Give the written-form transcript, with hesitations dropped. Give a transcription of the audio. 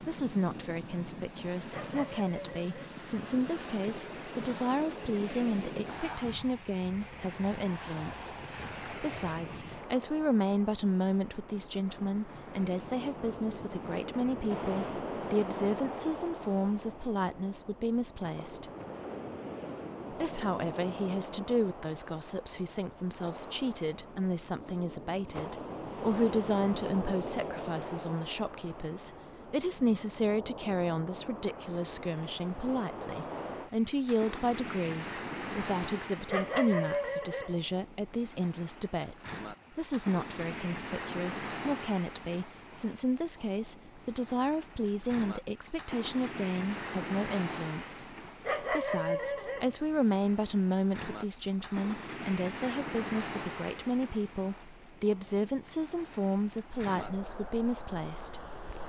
This is not very conspicuous, nor can it be, since in this case the desire of pleasing and the expectation of gain have no influence. Besides, as we remain but a moment with these gentlemen, and as they have business with a great many people, the observances and forms of politeness would be misplaced. If, however, he has to do with those gossips who think themselves cheated unless something is abated, or who design to impose sacrifices on the shopkeepers, it is necessary to carry on this ridiculous skirmishing politely, and to yield by degrees, without exhibiting any marks of displeasure at these endless debates. This is not very conspicuous, nor can it be, since in this case the desire of pleasing and the expectation of gain have no influence. Besides, as we remain but a moment with these gentlemen, and as they have business with a great many people, the observances and forms of politeness would be misplaced.